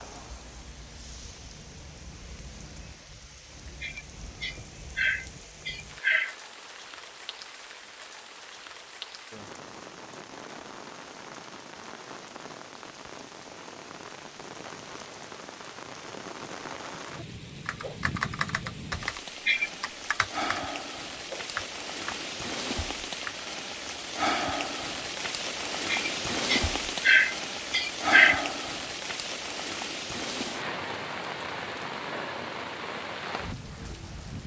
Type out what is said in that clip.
True.